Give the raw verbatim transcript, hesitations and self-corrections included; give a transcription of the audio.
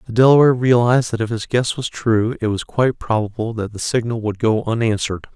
The Delaware realized that if his guess was true, it was quite probable that the signal would go unanswered.